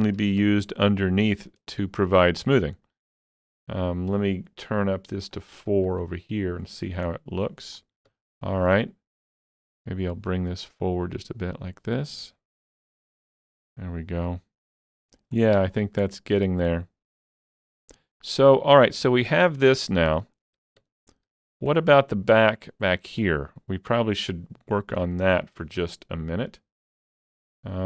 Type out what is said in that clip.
be used underneath to provide smoothing. Let me turn up this to 4 over here and see how it looks. All right. Maybe I'll bring this forward just a bit like this. There we go. Yeah, I think that's getting there. So, all right, so we have this now. What about the back here? We probably should work on that for just a minute.